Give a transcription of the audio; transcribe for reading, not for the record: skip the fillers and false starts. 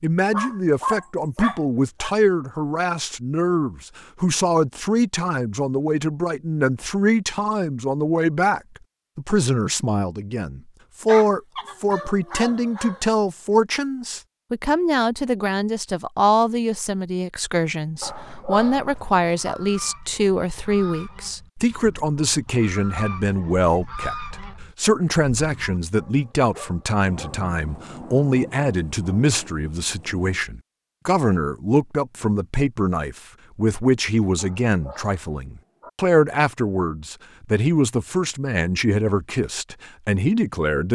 Imagine the effect on people with tired, harassed nerves who saw it 3 times on the way to Brighton and 3 times on the way back. The prisoner smiled again. For pretending to tell fortunes? We come now to the grandest of all the Yosemite excursions, one that requires at least 2 or 3 weeks. Secret on this occasion had been well kept. Certain transactions that leaked out from time to time only added to the mystery of the situation. Governor looked up from the paper knife with which he was again trifling. Declared afterwards that he was the first man she had ever kissed, and he declared